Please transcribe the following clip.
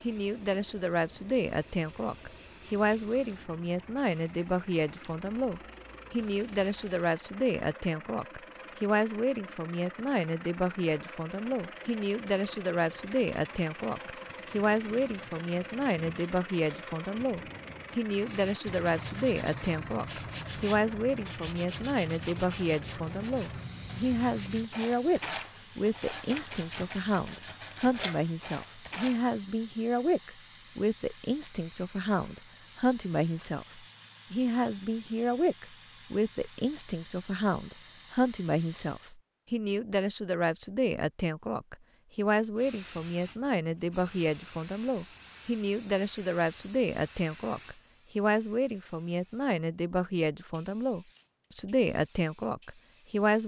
He knew that I should arrive today at 10 o'clock. He was waiting for me at 9 at the Barrière de Fontainebleau. He knew that I should arrive today at 10 o'clock. He was waiting for me at 9 at the Barrière de Fontainebleau. He knew that I should arrive today at 10 o'clock. He was waiting for me at 9 at the Barrière de Fontainebleau. He knew that I should arrive today at 10 o'clock. He was waiting for me at 9 at the Barrière de Fontainebleau. He has been here a week, with the instinct of a hound, hunting by himself. He has been here a week, with the instinct of a hound, hunting by himself. He has been here a week, with the instinct of a hound, hunting by himself. He knew that I should arrive today at 10 o'clock. He was waiting for me at 9 at the Barrière de Fontainebleau. He knew that I should arrive today at 10 o'clock. He was waiting for me at 9 at the Barrière de Fontainebleau. Today at 10 o'clock. He was